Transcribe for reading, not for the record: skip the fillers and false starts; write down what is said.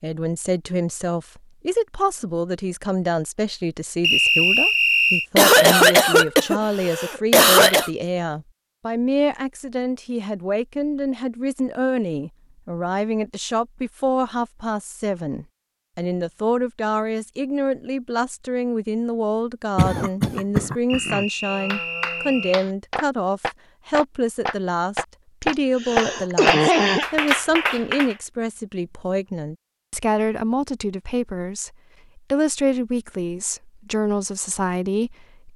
Edwin said to himself, "Is it possible that he's come down specially to see this Hilda?" He thought endlessly of Charlie as a free bird of the air. By mere accident he had wakened and had risen early, arriving at the shop before 7:30. And in the thought of Darius ignorantly blustering within the walled garden in the spring sunshine, condemned, cut off, helpless at the last, pitiable at the last, there was something inexpressibly poignant. Scattered a multitude of papers, illustrated weeklies, journals of society,